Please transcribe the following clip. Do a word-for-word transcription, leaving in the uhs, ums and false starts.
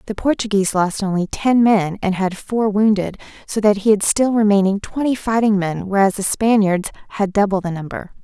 The Portuguese lost only ten men and had four wounded, so that he had still remaining twenty fighting men, whereas the Spaniards had double the number.